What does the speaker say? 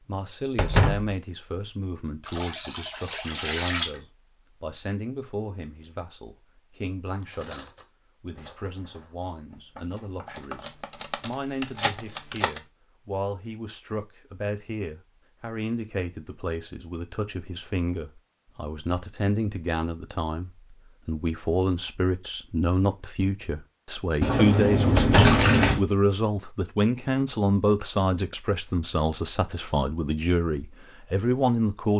Marsilius now made his first movement towards the destruction of Orlando, by sending before him his vassal, King Blanchardin, with his presents of wines and other luxuries. Mine entered the hip here, while he was struck about here. Harry indicated the places with a touch of his finger. I was not attending to Gan at the time, and we fallen spirits know not the future. This way 2 days were spent, with the result that when counsel on both sides expressed themselves as satisfied with the jury, every one in the court